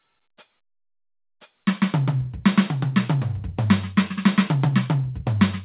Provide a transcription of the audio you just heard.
(no speech)